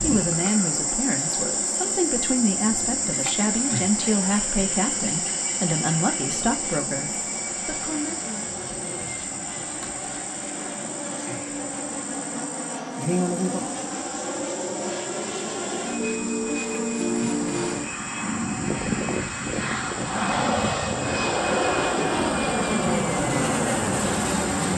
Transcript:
He was a man whose appearance was something between the aspect of a shabby, genteel half-pay captain and an unlucky stockbroker.